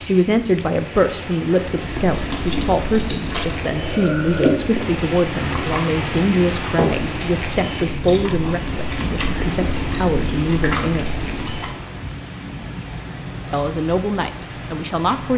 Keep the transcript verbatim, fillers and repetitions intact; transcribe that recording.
He was answered by a burst from the lips of the scout, whose tall person was just then seen moving swiftly toward him along those dangerous crags with steps as bold and reckless as if he possessed the power to move in air. "He is a noble knight, and we shall not